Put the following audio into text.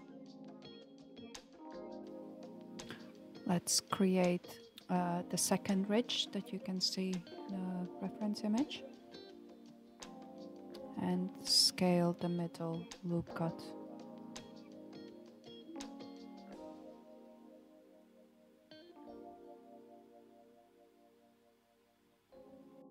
Let's create the second ridge that you can see in the reference image, and scale the middle loop cut.